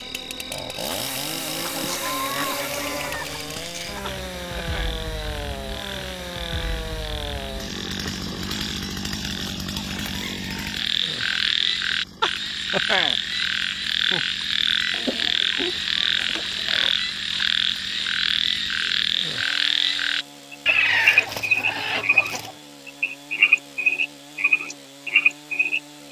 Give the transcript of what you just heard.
(no speech)